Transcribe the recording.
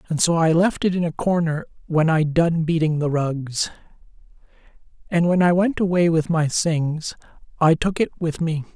And so I left it in a corner when I'd done beating the rugs. And when I went away with my things, I took it with me.